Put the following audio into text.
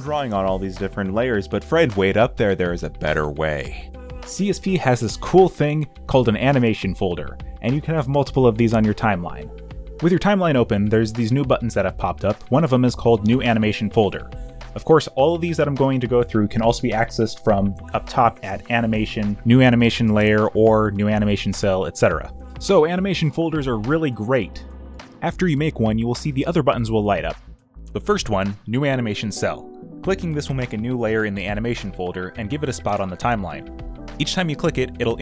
drawing on all these different layers, but Fred, wait up there is a better way. CSP has this cool thing called an animation folder, and you can have multiple of these on your timeline. With your timeline open, there's these new buttons that have popped up. One of them is called New Animation Folder. Of course, all of these that I'm going to go through can also be accessed from up top at Animation, New Animation Layer, or New Animation Cell, etc. So animation folders are really great. After you make one, you will see the other buttons will light up. The first one, New Animation Cell. Clicking this will make a new layer in the animation folder and give it a spot on the timeline. Each time you click it, it'll